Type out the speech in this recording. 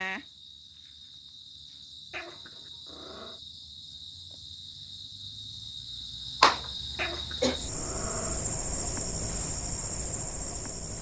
(no speech)